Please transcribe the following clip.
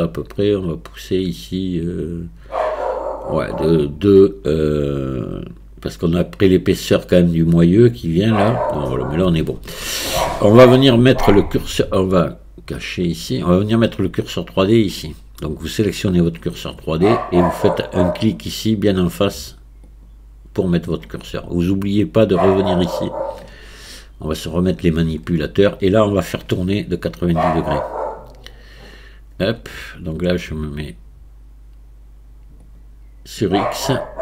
À peu près, on va pousser ici, parce qu'on a pris l'épaisseur quand même du moyeu qui vient là. Non, voilà, mais là on est bon. On va venir mettre le curseur, on va cacher ici, on va venir mettre le curseur 3D ici. Donc vous sélectionnez votre curseur 3D et vous faites un clic ici bien en face pour mettre votre curseur. Vous n'oubliez pas de revenir ici. On va se remettre les manipulateurs et là on va faire tourner de 90 degrés. Hop, donc là je me mets sur X.